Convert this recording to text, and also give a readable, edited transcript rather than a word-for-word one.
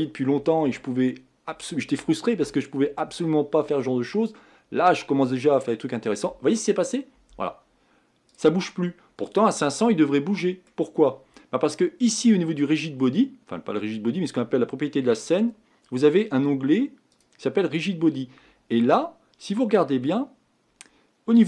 depuis longtemps et j'étais frustré parce que je pouvais absolument pas faire ce genre de choses. Là, je commence déjà à faire des trucs intéressants. Vous voyez ce qui s'est passé? Voilà. Ça bouge plus. Pourtant, à 500, il devrait bouger. Pourquoi? Parce que ici, au niveau du rigid body, enfin pas le rigid body, mais ce qu'on appelle la propriété de la scène, vous avez un onglet qui s'appelle rigid body. Et là, si vous regardez bien, au niveau